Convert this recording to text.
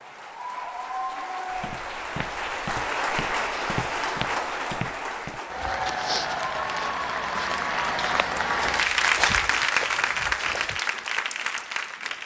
(no speech)